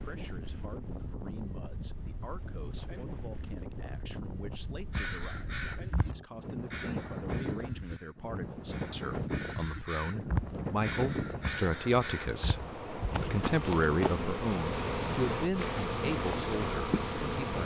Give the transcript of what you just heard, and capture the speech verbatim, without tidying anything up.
pressurized hardwood marine muds, the arkose, or the volcanic ash from which slates are derived. These cause them to cleave by the rearrangement of their particles. On the throne, Michael Stratioticus, a contemporary of her own, who had been an able soldier twenty-five